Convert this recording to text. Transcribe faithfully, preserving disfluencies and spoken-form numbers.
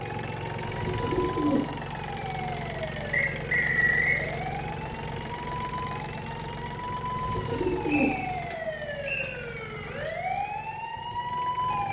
(no speech)